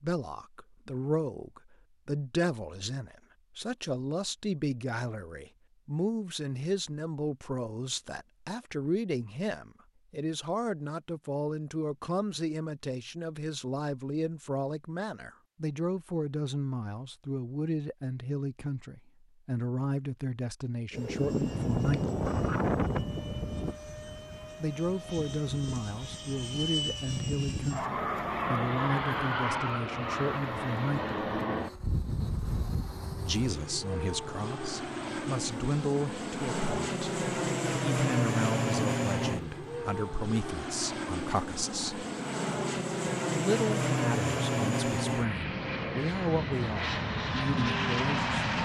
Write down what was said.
Belloc, the rogue, the devil is in him. Such a lusty beguilery moves in his nimble prose that, after reading him, it is hard not to fall into a clumsy imitation of his lively and frolic manner. They drove for 12 miles through a wooded and hilly country, and arrived at their destination shortly before nightfall. They drove for 12 miles through a wooded and hilly country, and arrived at their destination shortly before nightfall. Jesus on his cross must dwindle to a point, even in the realms of legend, under Prometheus on Caucasus. Little matters once we spring. We are what we are, beauty and